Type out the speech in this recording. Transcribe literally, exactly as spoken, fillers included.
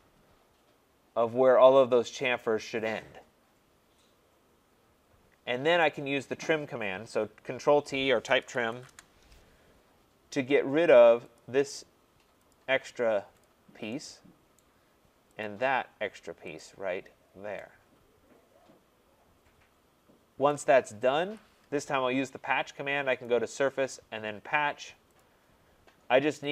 of where all of those chamfers should end. And then I can use the trim command, so Control T or type trim, to get rid of this extra piece and that extra piece right there. Once that's done, this time I'll use the patch command. I can go to Surface and then Patch. I just need